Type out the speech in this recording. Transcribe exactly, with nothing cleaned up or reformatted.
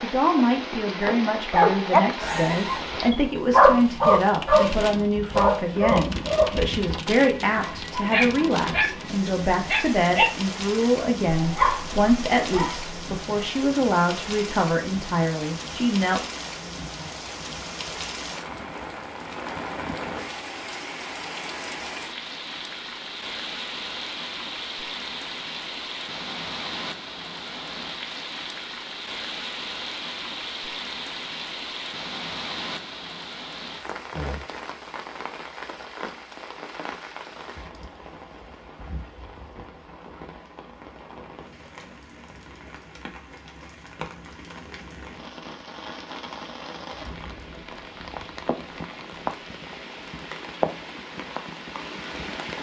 The doll might feel very much better the next day and think it was time to get up and put on the new frock again, but she was very apt to have a relapse and go back to bed and drool again, once at least, before she was allowed to recover entirely. She knelt